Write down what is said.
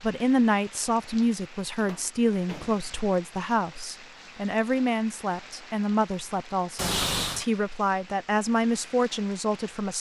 But in the night soft music was heard stealing close towards the house, and every man slept, and the mother slept also. He replied that as my misfortune resulted from a